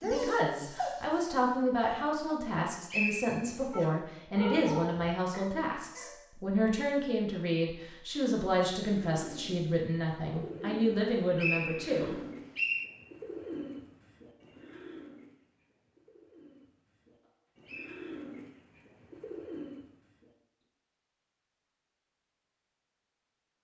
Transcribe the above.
Because I was talking about household tasks in the sentence before, and it is one of my household tasks. When her turn came to read, she was obliged to confess that she had written nothing. I knew Living would remember too.